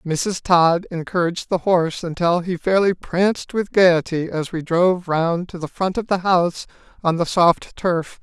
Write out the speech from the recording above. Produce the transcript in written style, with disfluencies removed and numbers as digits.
Mrs. Todd encouraged the horse until he fairly pranced with gaiety as we drove round to the front of the house on the soft turf,